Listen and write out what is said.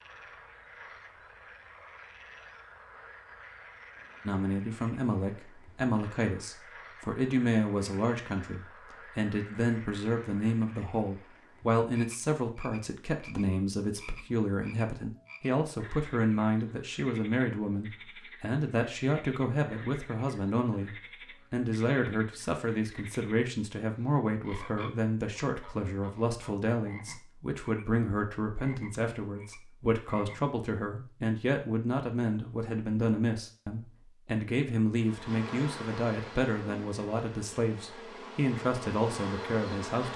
Nominated from Amalek, Amalekitis, for Idumea was a large country, and it then preserved the name of the whole, while in its several parts it kept the names of its peculiar inhabitant. He also put her in mind that she was a married woman, and that she ought to cohabit with her husband only, and desired her to suffer these considerations to have more weight with her than the short pleasure of lustful dalliance, which would bring her to repentance afterwards, would cause trouble to her, and yet would not amend what had been done amiss, and gave him leave to make use of a diet better than was allotted to slaves. He entrusted also the care of his house